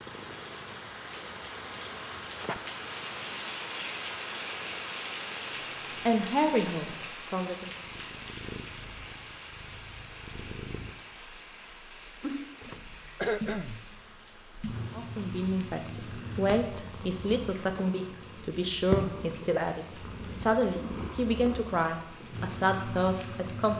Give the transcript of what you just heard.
En Harry hoort van de groep. Often been infested. Waved his little sucking beak to be sure he still had it. Suddenly, he began to cry. A sad thought had come